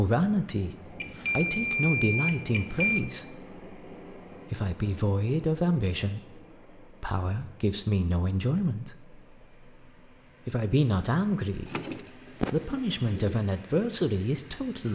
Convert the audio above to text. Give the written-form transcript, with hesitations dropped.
Vanity, I take no delight in praise. If I be void of ambition, power gives me no enjoyment. If I be not angry, the punishment of an adversary is totally